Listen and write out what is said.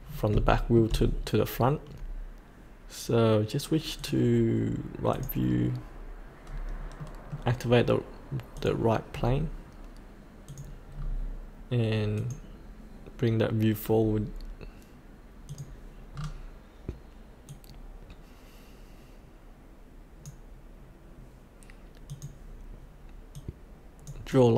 from the back wheel to the front. So just switch to right view, activate the right plane, and bring that view forward. Draw